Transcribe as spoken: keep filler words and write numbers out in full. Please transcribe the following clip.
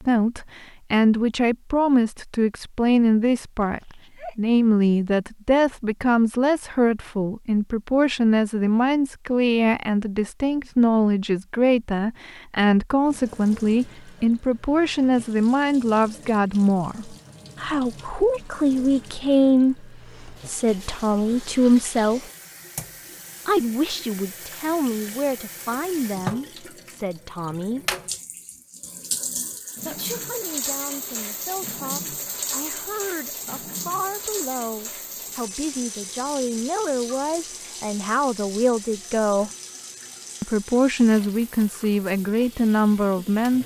note, and which I promised to explain in this part, namely that death becomes less hurtful in proportion as the mind's clear and distinct knowledge is greater, and consequently in proportion as the mind loves God more. "How quickly we came," said Tommy to himself. "I wish you would tell me where to find them," said Tommy. "But coming down from the hilltop, I heard afar below how busy the jolly miller was and how the wheel did go." In proportion as we conceive a greater number of men